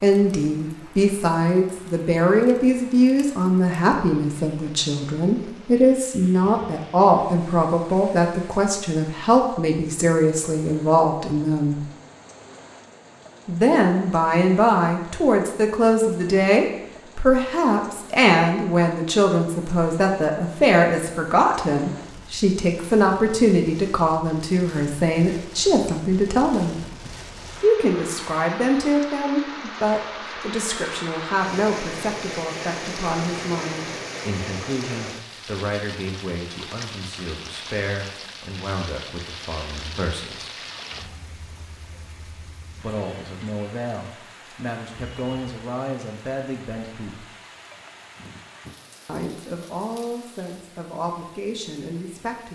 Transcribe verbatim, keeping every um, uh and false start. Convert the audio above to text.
And D, besides the bearing of these views on the happiness of the children, it is not at all improbable that the question of health may be seriously involved in them. Then, by and by, towards the close of the day, perhaps, and when the children suppose that the affair is forgotten, she takes an opportunity to call them to her, saying that she has something to tell them. You can describe them to him, but the description will have no perceptible effect upon his mind. In conclusion, the writer gave way to unconcealed despair and wound up with the following verses. But all was of no avail. Matters kept going as awry as a badly bent hoop. Of all sense of obligation in respect to